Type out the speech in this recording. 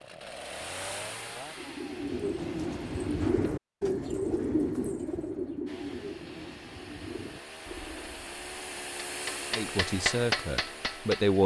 What is circa, but there was